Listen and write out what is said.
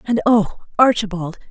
And oh, Archibald,